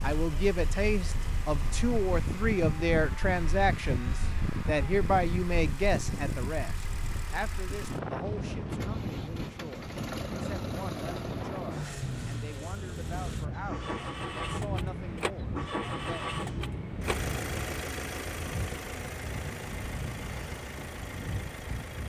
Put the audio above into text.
I will give a taste of 2 or 3 of their transactions, that hereby you may guess at the rest. After this, the whole ship's company went ashore, except one left in charge, and they wandered about for hours and saw nothing more.